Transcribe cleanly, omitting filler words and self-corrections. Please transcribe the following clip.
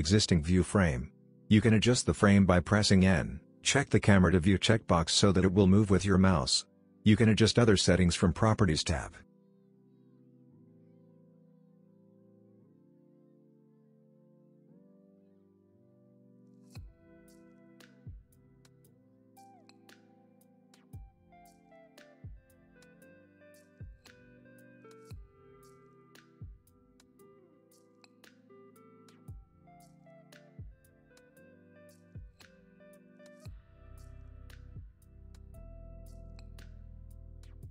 existing view frame. You can adjust the frame by pressing N. Check the camera to view checkbox so that it will move with your mouse. You can adjust other settings from Properties tab.